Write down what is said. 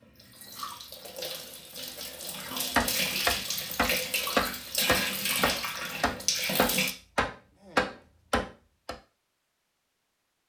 (no speech)